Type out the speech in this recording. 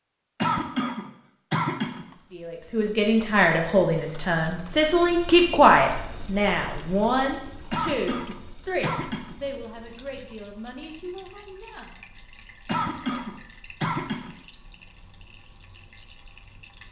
Felix, who is getting tired of holding his tongue. Cicely, keep quiet. Now, 1, 2, 3. They will have a great deal of money if you will have enough.